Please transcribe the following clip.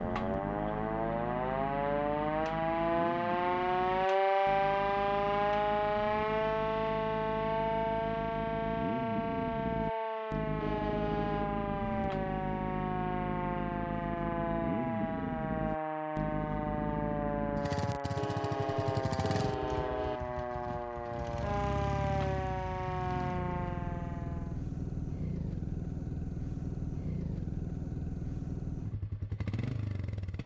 (no speech)